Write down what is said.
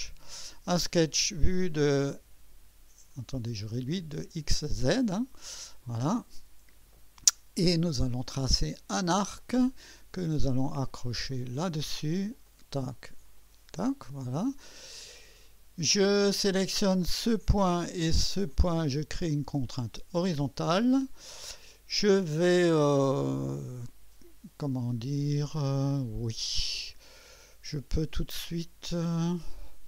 Un sketch vu de, attendez, je réduis, de XZ, hein, voilà. Et nous allons tracer un arc que nous allons accrocher là-dessus, tac, tac, voilà. Je sélectionne ce point et ce point, je crée une contrainte horizontale. Je vais, comment dire, oui, je peux tout de suite,